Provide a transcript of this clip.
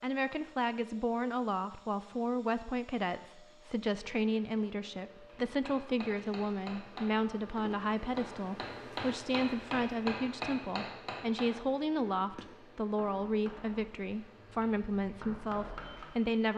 An American flag is borne aloft while 4 West Point cadets suggest training and leadership. The central figure is a woman mounted upon a high pedestal which stands in front of a huge temple, and she is holding aloft the laurel wreath of victory. Farm implements himself, and they never